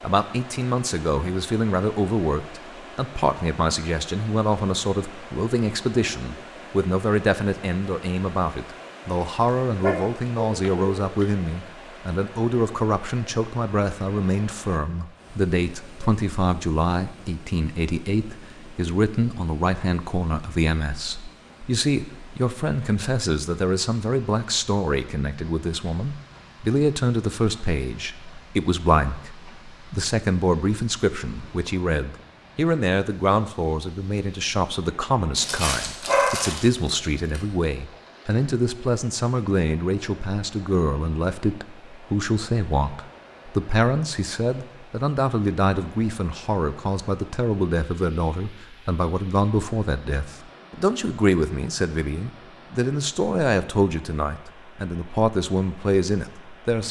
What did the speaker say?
About 18 months ago he was feeling rather overworked, and partly at my suggestion he went off on a sort of roving expedition, with no very definite end or aim about it, though horror and revolting nausea rose up within me, and an odor of corruption choked my breath. I remained firm. The date, 25 July 1888, is written on the right-hand corner of the MS. You see, your friend confesses that there is some very black story connected with this woman. Billier turned to the first page. It was blank. The second bore a brief inscription, which he read. Here and there the ground floors had been made into shops of the commonest kind. It's a dismal street in every way. And into this pleasant summer glade Rachel passed a girl and left it, who shall say what? The parents, he said, had undoubtedly died of grief and horror caused by the terrible death of their daughter and by what had gone before that death. Don't you agree with me, said Villiers, that in the story I have told you tonight, and in the part this woman plays in it, there are